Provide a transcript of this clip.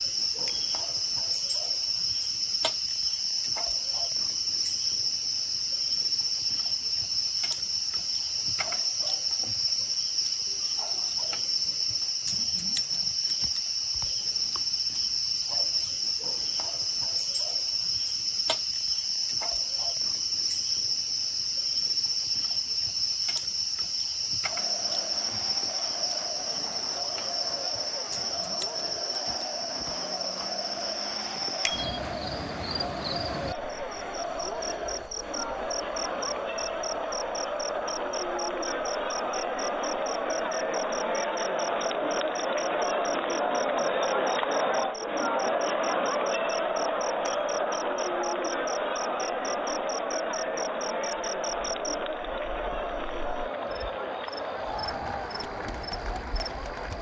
(no speech)